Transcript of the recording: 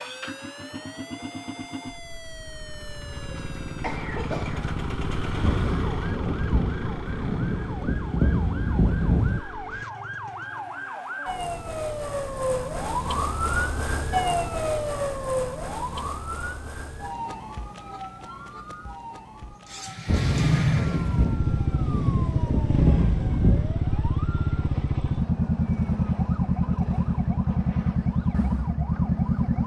(no speech)